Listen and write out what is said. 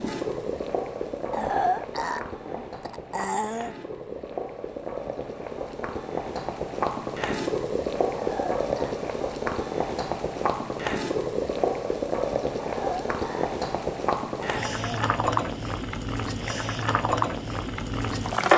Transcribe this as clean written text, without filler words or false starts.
(no speech)